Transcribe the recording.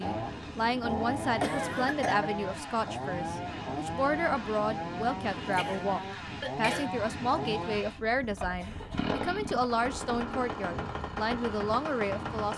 Lying on one side of a splendid avenue of Scotch firs, which border a broad, well-kept gravel walk. Passing through a small gateway of rare design, we come into a large stone courtyard, lined with a long array of colossal